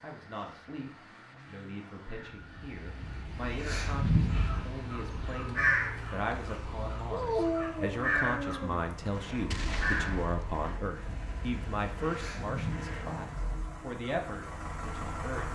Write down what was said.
I was not asleep. No need for pitching here. My inner consciousness told me as plainly that I was upon Mars, as your conscious mind tells you that you are upon Earth. Heaved my first Martian's class for the effort which on Earth